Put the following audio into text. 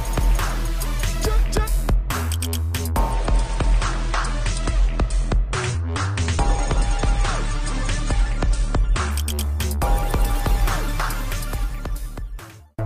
(no speech)